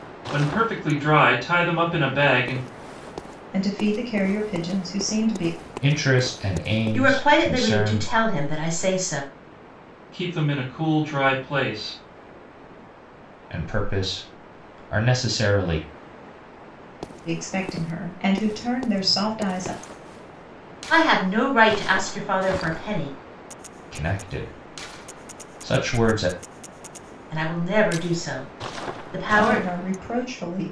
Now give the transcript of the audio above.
When perfectly dry, tie them up in a bag and to feed the carrier pigeons, who seem to be interest and aims. You are quite at liberty to tell him that I say so. Keep them in a cool, dry place. And purpose are necessarily expecting her, and who turn their soft eyes up. I have no right to ask your father for a penny. Connected. Such words that... And I will never do so. The power... reproachfully